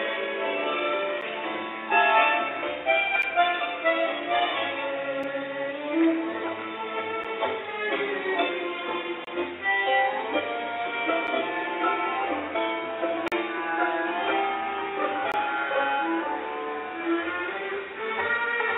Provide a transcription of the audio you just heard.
(no speech)